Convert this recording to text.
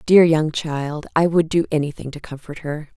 Dear young child, I would do anything to comfort her.